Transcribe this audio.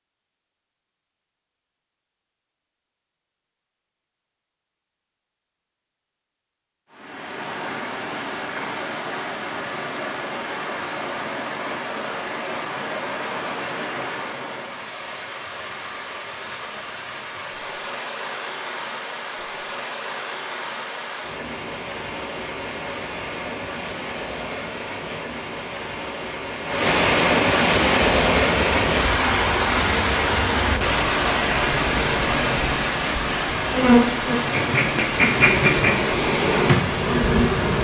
(no speech)